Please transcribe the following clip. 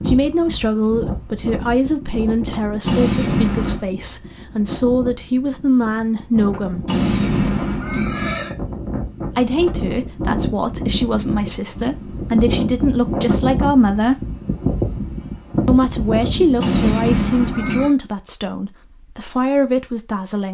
She made no struggle, but her eyes of pain and terror sought the speaker's face, and saw that he was the man Nogum. I'd hate her, that's what, if she wasn't my sister, and if she didn't look just like our mother. No matter where she looked, her eyes seemed to be drawn to that stone. The fire of it was dazzling.